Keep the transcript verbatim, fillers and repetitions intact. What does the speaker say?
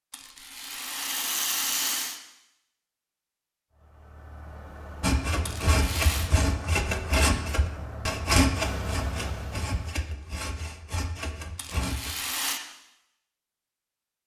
(no speech)